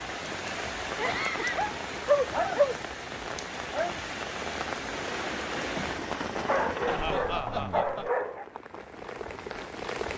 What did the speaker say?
(no speech)